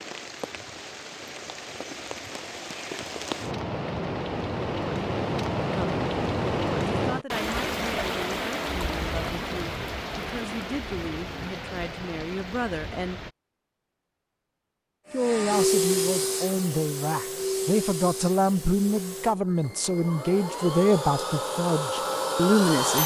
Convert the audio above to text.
thought that I might marry you without being in love with you, because you did believe I had tried to marry your brother, and... Curiosity was on the rack. They forgot to lampoon the government, so engaged were they about to fudge. Luminous